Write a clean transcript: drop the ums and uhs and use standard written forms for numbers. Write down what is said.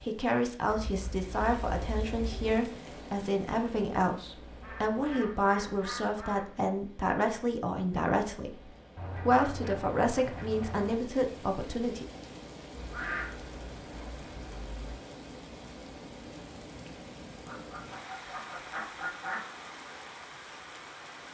He carries out his desire for attention here as in everything else, and what he buys will serve that end directly or indirectly. Wealth to the Thoracic means unlimited opportunity.